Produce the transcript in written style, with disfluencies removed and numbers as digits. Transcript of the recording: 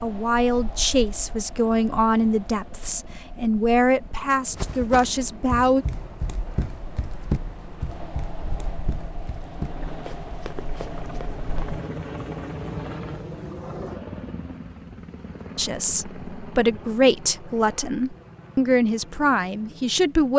A wild chase was going on in the depths, and where it passed the rush's bow but a great glutton. In his prime he should beware